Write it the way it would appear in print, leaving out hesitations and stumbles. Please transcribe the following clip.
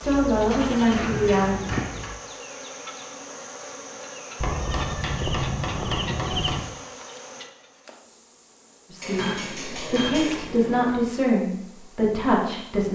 Ciao, che ti mangi via? See, the taste does not discern, the touch does